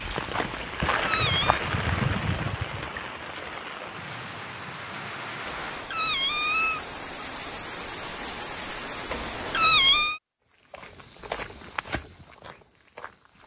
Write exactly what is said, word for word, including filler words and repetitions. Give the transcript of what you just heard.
(no speech)